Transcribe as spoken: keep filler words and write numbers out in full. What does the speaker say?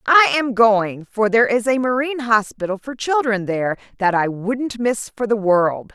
I am going, for there is a marine hospital for children there that I wouldn't miss for the world.